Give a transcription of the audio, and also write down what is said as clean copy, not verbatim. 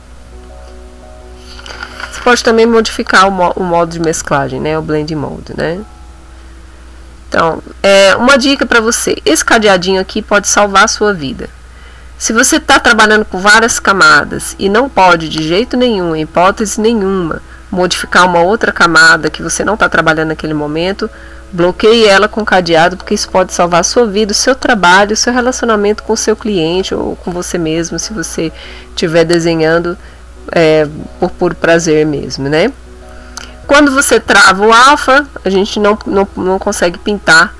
Você pode também modificar o modo de mesclagem, né? O Blend Mode, né? Então, uma dica para você. Esse cadeadinho aqui pode salvar a sua vida. Se você está trabalhando com várias camadas e não pode de jeito nenhum, em hipótese nenhuma, modificar uma outra camada que você não está trabalhando naquele momento, bloqueie ela com cadeado, porque isso pode salvar a sua vida, o seu trabalho, o seu relacionamento com o seu cliente ou com você mesmo, se você estiver desenhando por puro prazer mesmo, né? Quando você trava o alfa, a gente não consegue pintar